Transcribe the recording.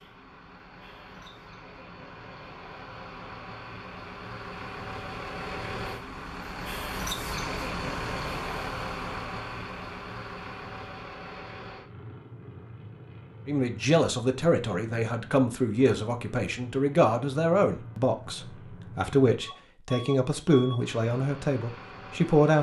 Extremely jealous of the territory they had come through years of occupation to regard as their own. Box. After which, taking up a spoon which lay on her table, she poured out